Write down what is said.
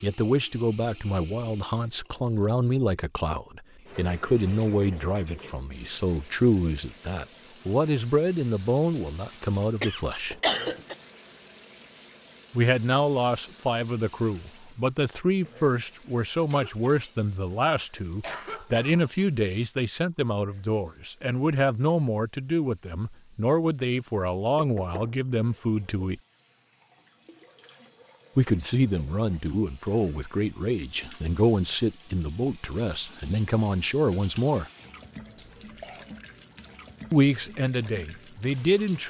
Yet the wish to go back to my wild haunts clung round me like a cloud, and I could in no way drive it from me, so true is it that what is bred in the bone will not come out of the flesh. We had now lost 5 of the crew, but the 3 first were so much worse than the last 2 that in a few days they sent them out of doors, and would have no more to do with them, nor would they for a long while give them food to eat. We could see them run to and fro with great rage, then go and sit in the boat to rest, and then come on shore once more. Weeks and a day. They did in truth